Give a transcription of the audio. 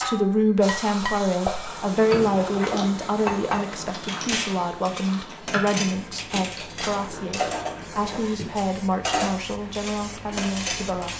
to the Rue Bertin Poiree a very lively and utterly unexpected fusillade welcomed a regiment of cuirassiers, at whose head marched Marshal General Cavaignac de Barras.